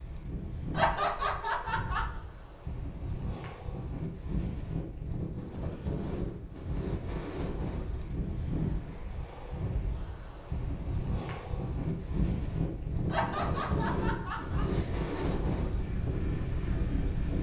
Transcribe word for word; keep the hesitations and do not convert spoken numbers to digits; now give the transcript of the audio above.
(no speech)